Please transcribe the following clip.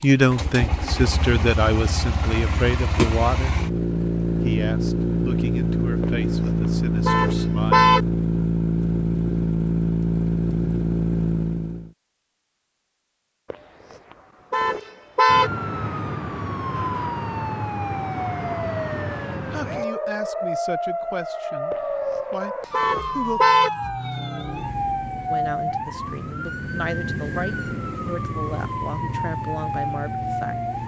"You don't think, sister, that I was simply afraid of the water?" he asked, looking into her face with a sinister smile. "How can you ask me such a question? Why, who will..." Went out into the street and looked neither to the right nor to the left while he tramped along by Margaret's side.